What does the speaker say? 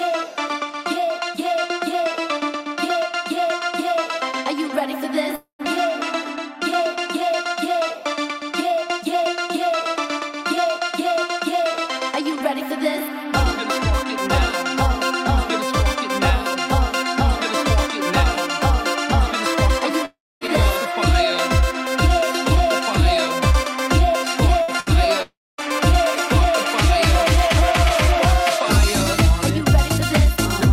(no speech)